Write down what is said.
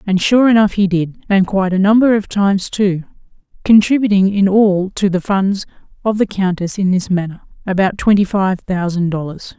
And sure enough he did, and quite a number of times too, contributing in all to the funds of the Countess in this manner about $25,000.